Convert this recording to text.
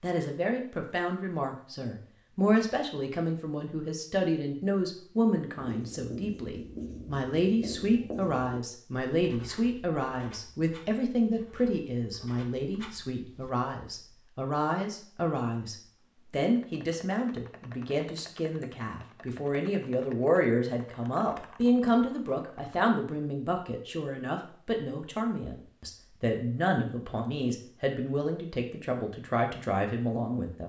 "That is a very profound remark, sir, more especially coming from one who has studied and knows womankind so deeply. My lady sweet arrives, my lady sweet arrives, with everything that pretty is, my lady sweet arrives. Arise, arise." Then he dismounted and began to skin the calf, before any of the other warriors had come up. Being come to the brook, I found the brimming bucket, sure enough, but no Charmian. That none of the Pawnees had been willing to take the trouble to try to drive him along with them.